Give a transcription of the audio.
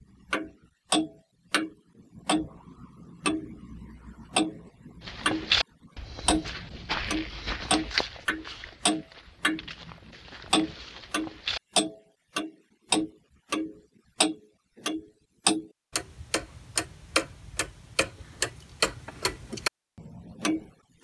(no speech)